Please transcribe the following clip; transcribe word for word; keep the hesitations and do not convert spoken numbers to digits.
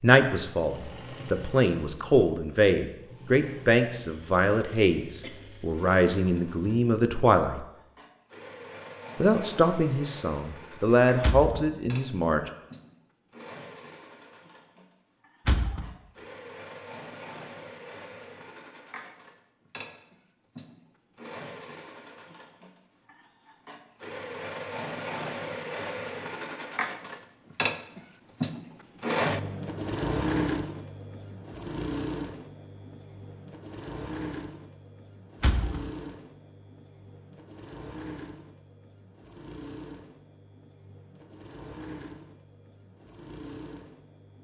Night was falling. The plain was cold and vague. Great banks of violet haze were rising in the gleam of the twilight. Without stopping his song, the lad halted in his march.